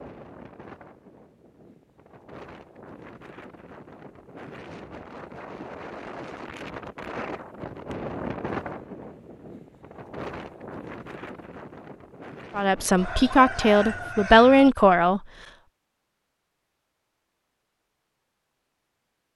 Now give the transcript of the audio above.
Brought up some peacock-tailed Libellurin coral,